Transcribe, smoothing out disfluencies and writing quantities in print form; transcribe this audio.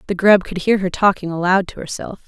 The grub could hear her talking aloud to herself.